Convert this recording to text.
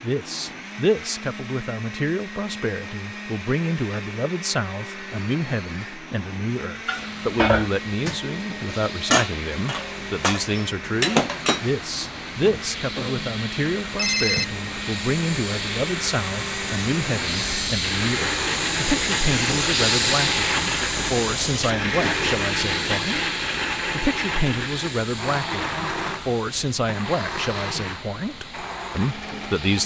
This, coupled with our material prosperity, will bring into our beloved South a new heaven and a new earth. But will you let me assume, without reciting them, that these things are true? This, coupled with our material prosperity, will bring into our beloved South a new heaven and a new earth. The picture painted was a rather black one. Or, since I am black, shall I say white? The picture painted was a rather black one. Or, since I am black, shall I say white? That these